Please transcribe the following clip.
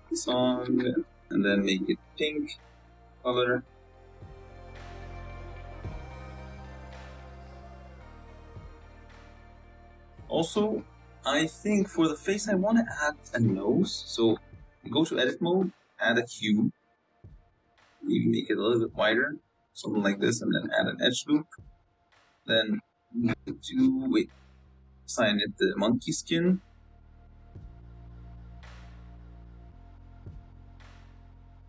song and then make it pink color. Also, I think for the face I want to add a nose, so go to edit mode, add a cube, maybe make it a little bit wider, something like this, and then add an edge loop. Then assign it the monkey skin.